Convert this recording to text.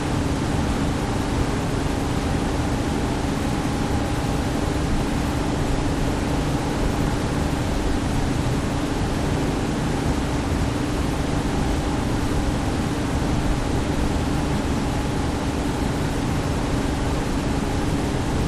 (no speech)